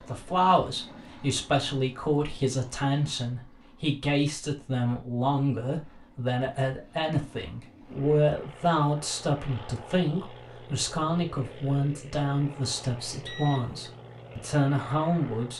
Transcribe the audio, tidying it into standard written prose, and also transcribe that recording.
The flowers especially caught his attention. He gazed at them longer than at anything. Without stopping to think, Raskolnikov went down the steps at once. He turned homewards